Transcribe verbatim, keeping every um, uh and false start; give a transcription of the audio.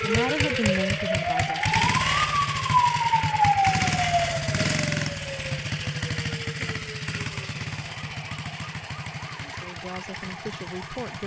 Matter had been named for him by Destiny. Draws up an official report.